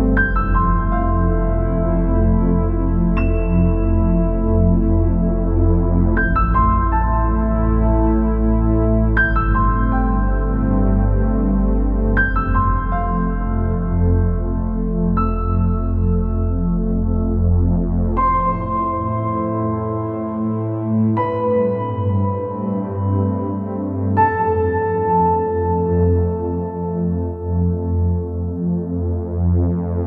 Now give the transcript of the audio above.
(no speech)